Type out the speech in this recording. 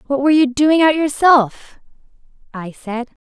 "What were you doing out yourself?" I said.